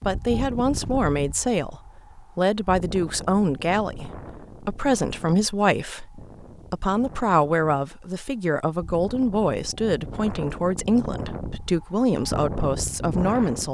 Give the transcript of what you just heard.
But they had once more made sail, led by the Duke's own galley, a present from his wife, upon the prow whereof the figure of a golden boy stood pointing towards England, Duke William's outposts of Normanstow.